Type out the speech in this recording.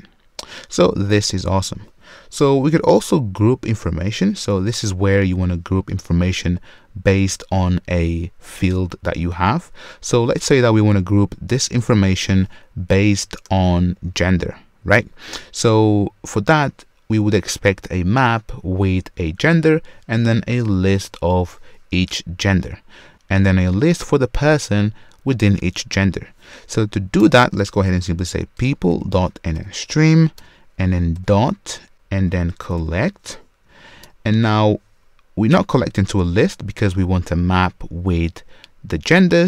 So this is awesome. So we could also group information. So this is where you want to group information based on a field that you have. So let's say that we want to group this information based on gender, right? So for that, we would expect a map with a gender and then a list of each gender, and then a list for the person within each gender. So to do that, let's go ahead and simply say people.nnstream and then dot and then collect. And now we're not collecting to a list because we want a map with the genders.